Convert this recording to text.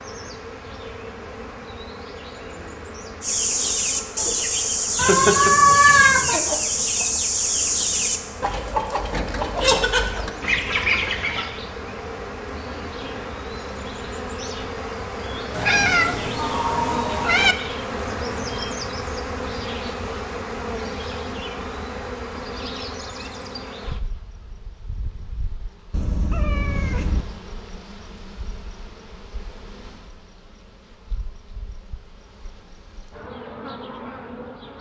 (no speech)